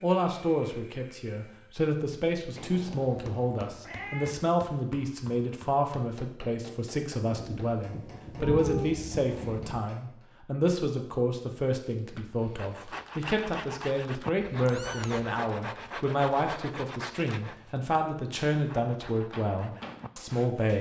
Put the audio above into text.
All our stores were kept here, so that the space was too small to hold us, and the smell from the beasts made it far from a fit place for 6 of us to dwell in, but it was at least safe for a time, and this was of course the first thing to be thought of. We kept up this game with great mirth for near an hour, when my wife took off the string, and found that the churn had done its work well. Small bay.